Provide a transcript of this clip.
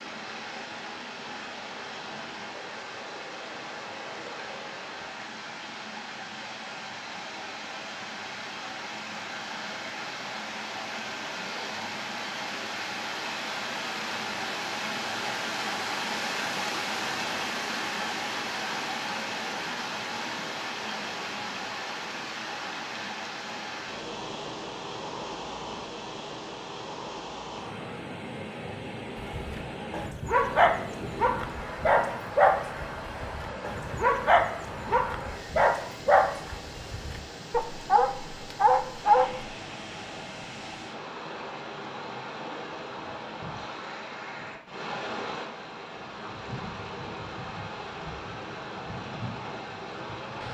(no speech)